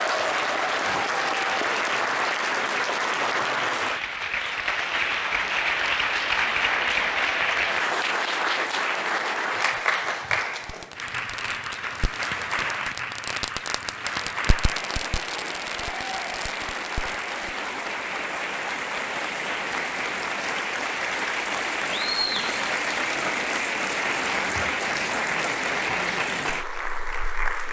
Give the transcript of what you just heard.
(no speech)